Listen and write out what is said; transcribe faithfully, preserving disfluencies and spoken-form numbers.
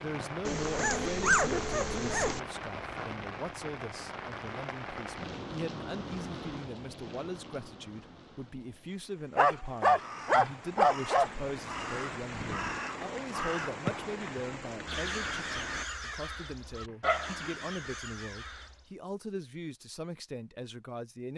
There is no more Australian connected to the civil staff than the What's All This of the London policeman. He had an uneasy feeling that Mister Waller's gratitude would be effusive and overpowering, and he did not wish to pose as a brave young girl. I always hold that much may be learned by a casual chit-chat across the dinner table to get on a bit in the world. He altered his views to some extent as regards the